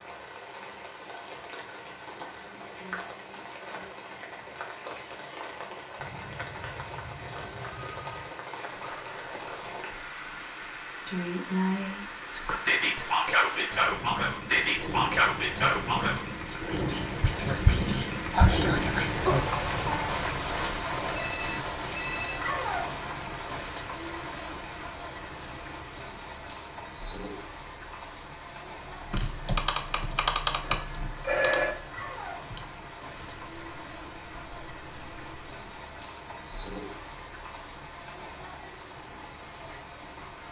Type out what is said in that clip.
Street lights. Did it Marco Vito Marco? Did it Marco Vito Marco?